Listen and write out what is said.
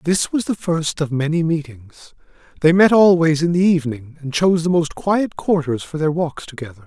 This was the first of many meetings. They met always in the evening and chose the most quiet quarters for their walks together.